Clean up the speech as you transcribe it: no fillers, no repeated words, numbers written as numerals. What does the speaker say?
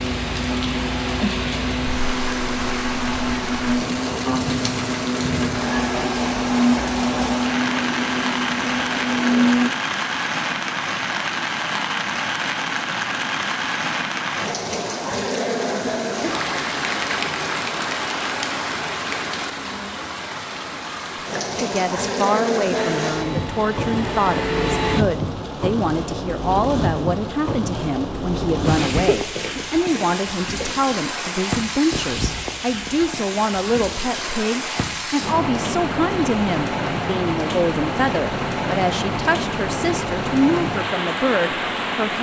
To get as far away from her and the torturing thought of her as he could. They wanted to hear all about what had happened to him when he had run away, and they wanted him to tell them of his adventures. "I do so want a little pet pig, and I'll be so kind to him," beaming a golden feather. But as she touched her sister to move her from the bird, her